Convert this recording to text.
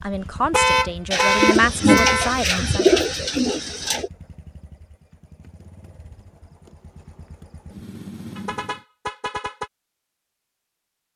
I'm in constant danger of letting the mask slip aside in some.